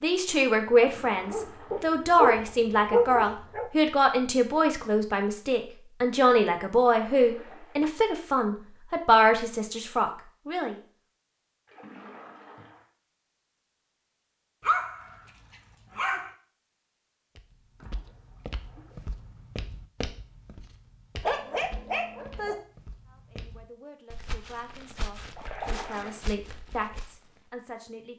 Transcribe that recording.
These two were great friends, though Dory seemed like a girl who had got into a boy's clothes by mistake, and Johnny like a boy who, in a fit of fun, had borrowed his sister's frock. Really. Where the wood looked so black and soft, and fell asleep, jackets and such neatly